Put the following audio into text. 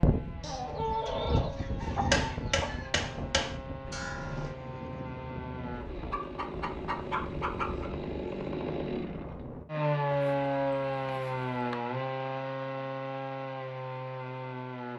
(no speech)